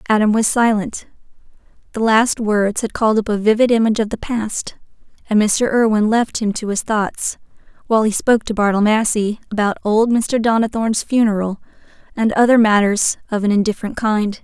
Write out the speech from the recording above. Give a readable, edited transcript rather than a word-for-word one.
Adam was silent. The last words had called up a vivid image of the past, and Mr. Irwin left him to his thoughts, while he spoke to Bartle Massey about old Mr. Donnithorne's funeral and other matters of an indifferent kind.